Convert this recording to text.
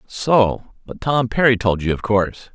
So, but Tom Perry told you, of course.